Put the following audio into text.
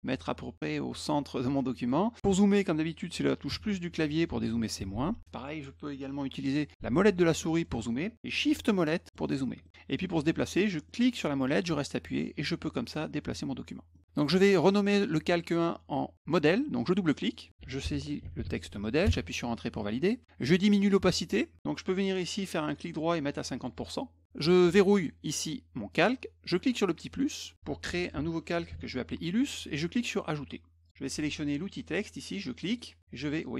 mettre à peu près au centre de mon document. Pour zoomer, comme d'habitude, c'est la touche plus du clavier, pour dézoomer c'est moins. Pareil, je peux également utiliser la molette de la souris pour zoomer, et Shift molette pour dézoomer. Et puis pour se déplacer, je clique sur la molette, je reste appuyé, et je peux comme ça déplacer mon document. Donc je vais renommer le calque 1 en modèle, donc je double-clique, je saisis le texte modèle, j'appuie sur Entrée pour valider, je diminue l'opacité, donc je peux venir ici faire un clic droit et mettre à 50%. Je verrouille ici mon calque, je clique sur le petit plus pour créer un nouveau calque que je vais appeler Illus, et je clique sur Ajouter. Je vais sélectionner l'outil texte, ici je clique, et je vais,